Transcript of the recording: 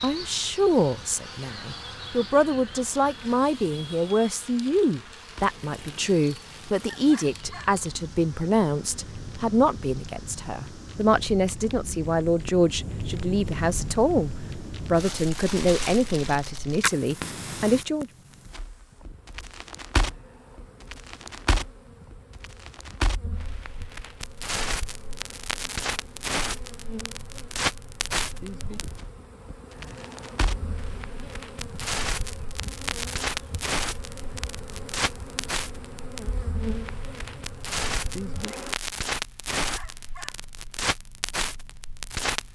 "I'm sure," said Mary, "your brother would dislike my being here worse than you." That might be true, but the edict, as it had been pronounced, had not been against her. The Marchioness did not see why Lord George should leave the house at all. Brotherton couldn't know anything about it in Italy, and if George...